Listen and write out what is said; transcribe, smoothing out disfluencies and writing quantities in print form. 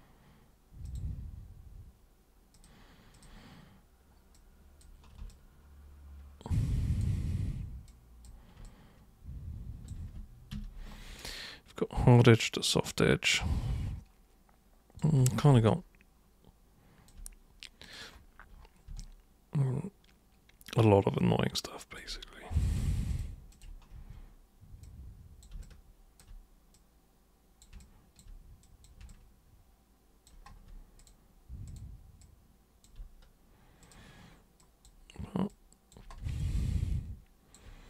I've got hard edge to soft edge. Kind of got a lot of annoying stuff, basically.